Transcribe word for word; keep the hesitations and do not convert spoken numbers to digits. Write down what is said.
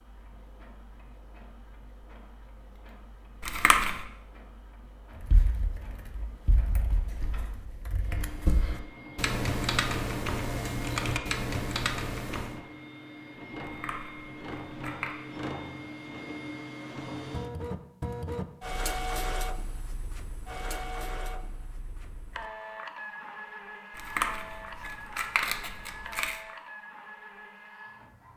(no speech)